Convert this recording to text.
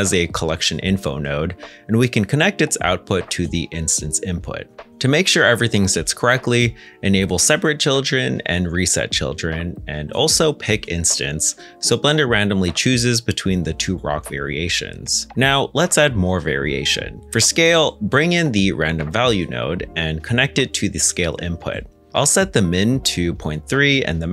as a collection info node, and we can connect its output to the instance input. To make sure everything sits correctly, enable separate children and reset children, and also pick instance, so Blender randomly chooses between the two rock variations. Now let's add more variation. For scale, bring in the random value node and connect it to the scale input. I'll set the min to 0.3 and the